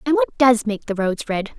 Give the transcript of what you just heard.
And what does make the roads red?